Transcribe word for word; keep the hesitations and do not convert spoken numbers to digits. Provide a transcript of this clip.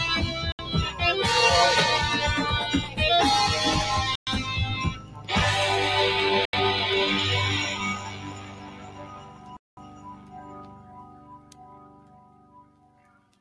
(no speech)